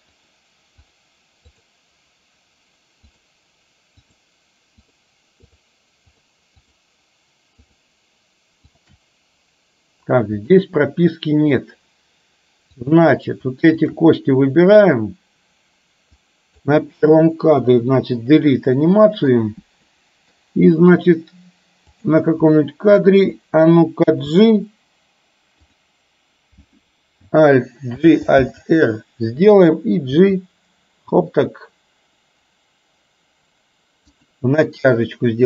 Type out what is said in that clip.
Так, здесь прописки нет. Значит, вот эти кости выбираем. На первом кадре, значит, delete анимацию. И, значит, на каком-нибудь кадре, а ну-ка, G, Alt-G, Alt-R сделаем. И G, хоп так, в натяжечку сделаем.